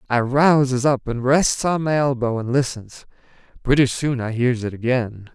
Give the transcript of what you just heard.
I rouses up and rests on my elbow and listens. Pretty soon I hears it again.